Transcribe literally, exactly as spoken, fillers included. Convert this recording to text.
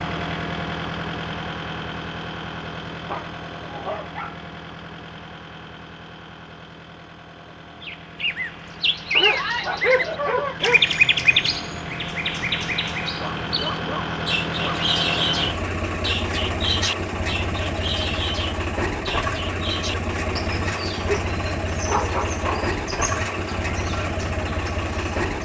(no speech)